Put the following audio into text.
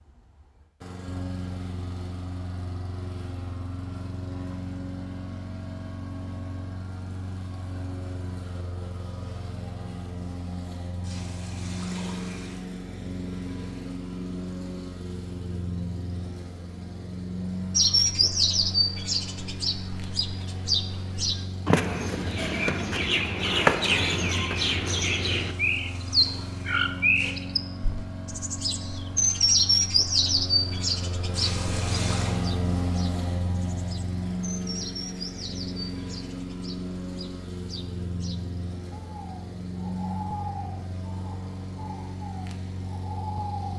(no speech)